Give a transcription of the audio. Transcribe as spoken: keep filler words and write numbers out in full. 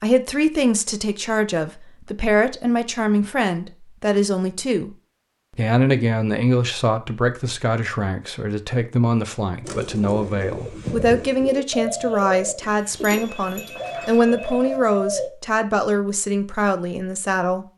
I had three things to take charge of, the parrot and my charming friend. That is only two. Again and again the English sought to break the Scottish ranks or to take them on the flank, but to no avail. Without giving it a chance to rise, Tad sprang upon it, and when the pony rose, Tad Butler was sitting proudly in the saddle.